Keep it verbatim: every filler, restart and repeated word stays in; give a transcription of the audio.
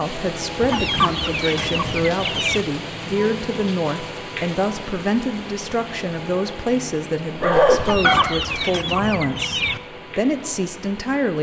had spread the conflagration throughout the city, veered to the north, and thus prevented the destruction of those places that had been exposed to its full violence. Then it ceased entirely